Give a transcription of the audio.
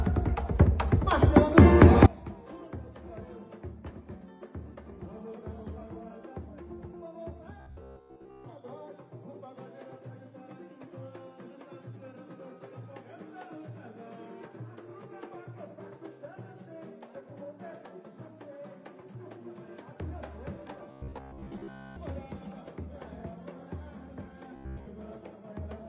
(no speech)